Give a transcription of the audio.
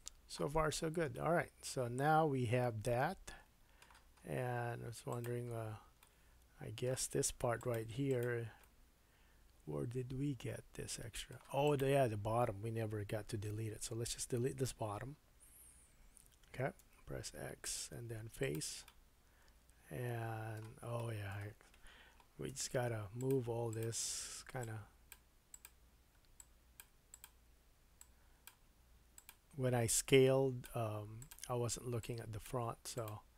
So far so good. All right, so now we have that, and I was wondering, I guess this part right here, where did we get this extra? Oh yeah, the bottom, we never got to delete it, so let's just delete this bottom. Okay, press X and then face, and oh yeah, we just gotta move all this kind of. When I scaled, I wasn't looking at the front, so